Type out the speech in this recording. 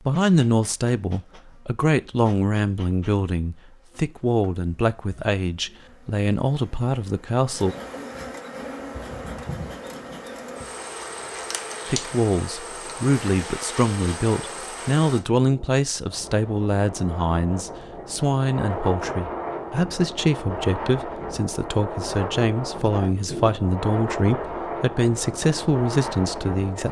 Behind the north stable, a great long rambling building, thick-walled and black with age, lay an older part of the castle. Thick walls, rudely but strongly built, now the dwelling place of stable lads and hinds, swine and poultry. Perhaps his chief objective, since the talk of Sir James following his fight in the dormitory, had been successful resistance to the exact